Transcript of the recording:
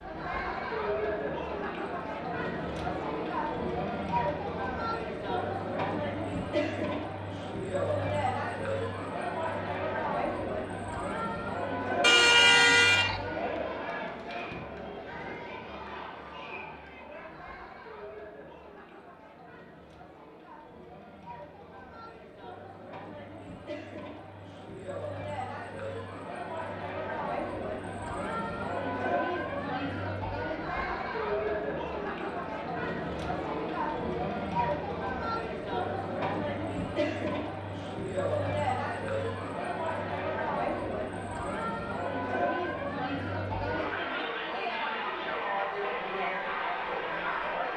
(no speech)